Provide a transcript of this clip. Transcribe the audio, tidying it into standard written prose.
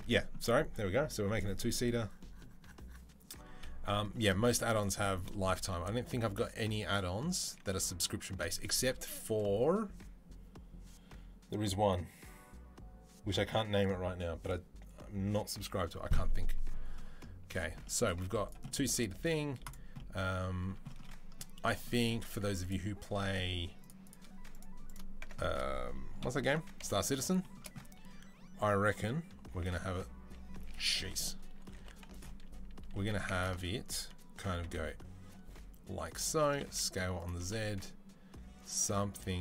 yeah, sorry, there we go. So we're making a 2-seater. Yeah, most add-ons have lifetime. I don't think I've got any add-ons that are subscription-based, except for, there is one, which I can't name it right now, but I'm not subscribed to it. I can't think. Okay, so we've got 2-seater thing. I think for those of you who play, what's that game? Star Citizen. I reckon we're gonna have it. Jeez. We're gonna have it kind of go like so. Scale on the Z. Something